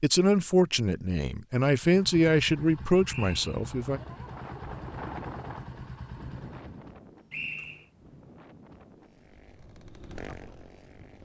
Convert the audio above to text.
It's an unfortunate name, and I fancy I should reproach myself if I...